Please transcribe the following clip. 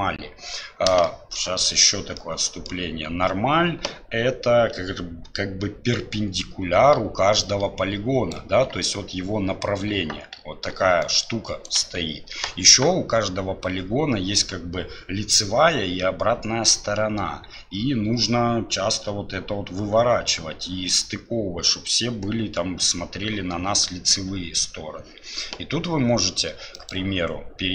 Сейчас еще такое отступление. Нормаль это как бы перпендикуляр у каждого полигона, да, то есть вот его направление. Вот такая штука стоит. Еще у каждого полигона есть как бы лицевая и обратная сторона. И нужно часто вот это вот выворачивать и стыковывать, чтобы все были там, смотрели на нас лицевые стороны. И тут вы можете, к примеру,